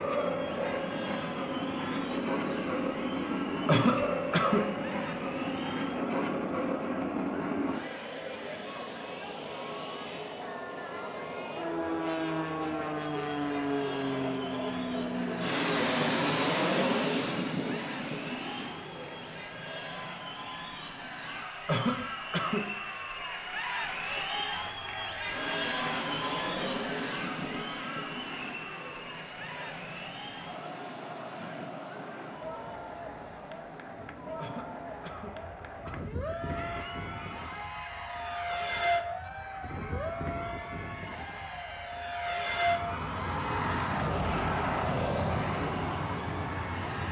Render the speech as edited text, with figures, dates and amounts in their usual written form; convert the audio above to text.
(no speech)